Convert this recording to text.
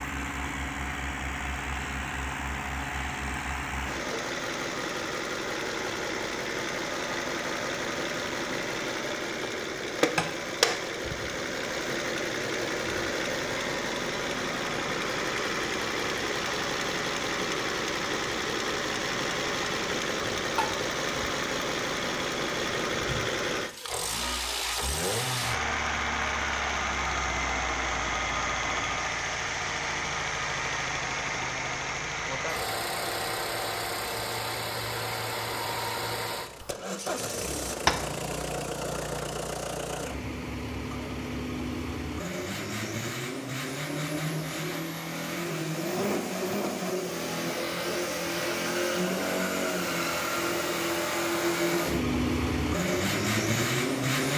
(no speech)